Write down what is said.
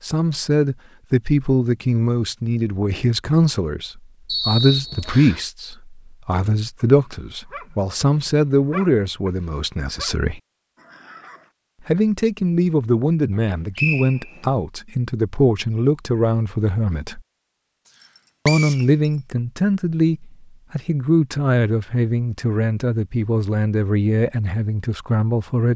Some said the people the king most needed were his counselors, others the priests, others the doctors, while some said the warriors were the most necessary. Having taken leave of the wounded man, the king went out into the porch and looked around for the hermit. Gone on living contentedly, but he grew tired of having to rent other people's land every year and having to scramble for it.